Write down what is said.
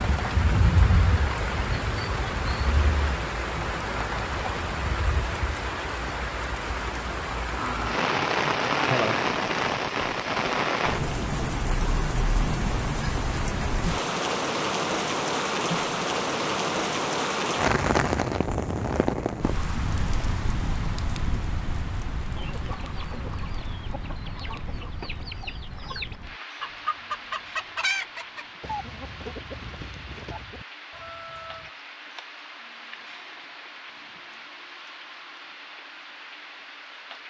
(no speech)